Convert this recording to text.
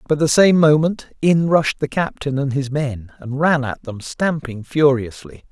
But the same moment, in rushed the captain and his men, and ran at them, stamping furiously.